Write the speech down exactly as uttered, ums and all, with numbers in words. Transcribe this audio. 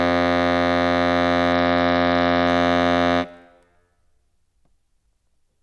(no speech)